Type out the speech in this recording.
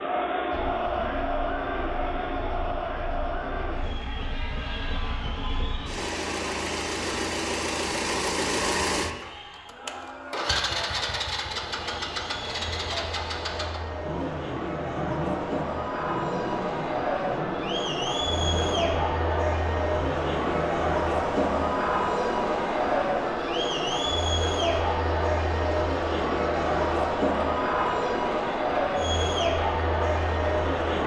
(no speech)